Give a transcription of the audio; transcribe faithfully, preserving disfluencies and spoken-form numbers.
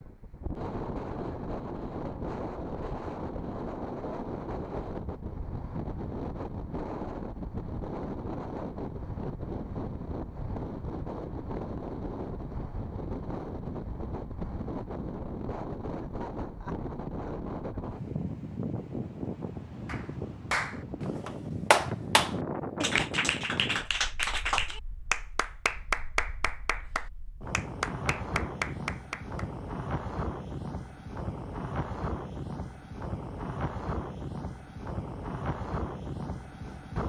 (no speech)